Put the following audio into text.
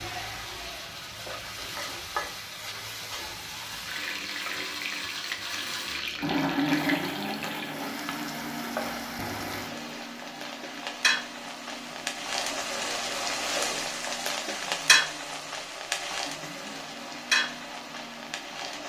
(no speech)